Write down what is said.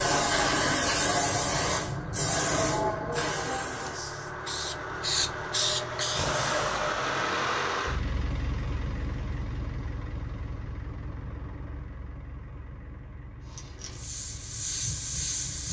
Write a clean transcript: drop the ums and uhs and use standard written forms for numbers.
(no speech)